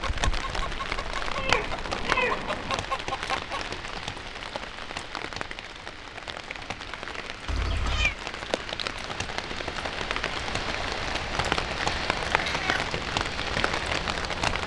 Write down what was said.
(no speech)